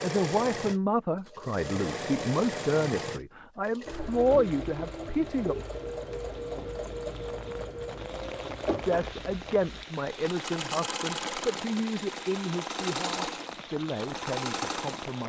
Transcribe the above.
"As a wife and mother," cried Lucy most earnestly, "I implore you to have pity on just against my innocent husband, but to use it in his behalf. Delay tending to compromise